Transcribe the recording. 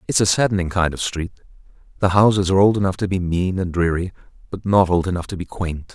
It's a saddening kind of street. The houses are old enough to be mean and dreary, but not old enough to be quaint.